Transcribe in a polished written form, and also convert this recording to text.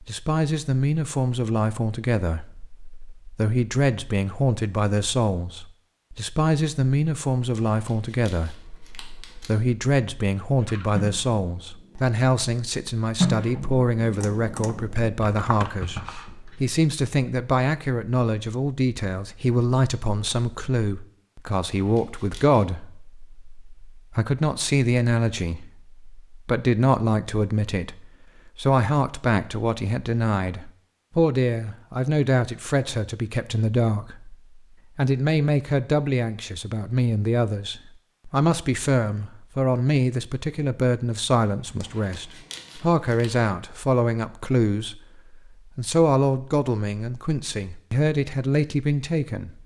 despises the meaner forms of life altogether, though he dreads being haunted by their souls. Despises the meaner forms of life altogether, though he dreads being haunted by their souls. Van Helsing sits in my study poring over the record prepared by the Harkers. He seems to think that by accurate knowledge of all details he will light upon some clue. Because he walked with God. I could not see the analogy, but did not like to admit it, so I harked back to what he had denied. Poor dear, I've no doubt it frets her to be kept in the dark, and it may make her doubly anxious about me and the others. I must be firm, for on me this particular burden of silence must rest. Harker is out, following up clues, and so are Lord Godalming and Quincy. I heard it had lately been taken.